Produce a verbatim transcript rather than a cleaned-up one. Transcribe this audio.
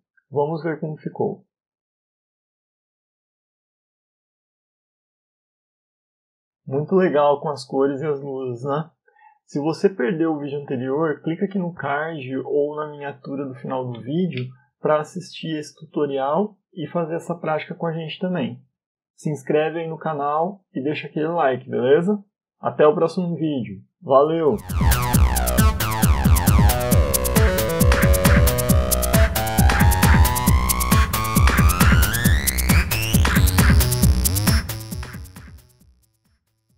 Vamos ver como ficou. Muito legal com as cores e as luzes, né? Se você perdeu o vídeo anterior, clica aqui no card ou na miniatura do final do vídeo para assistir esse tutorial e fazer essa prática com a gente também. Se inscreve aí no canal e deixa aquele like, beleza? Até o próximo vídeo. Valeu!